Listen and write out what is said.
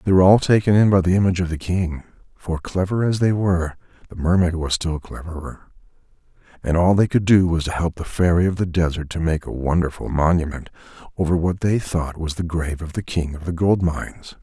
They were all taken in by the image of the king, for clever as they were, the mermaid was still cleverer. And all they could do was to help the fairy of the desert to make a wonderful monument over what they thought was the grave of the king of the gold mines.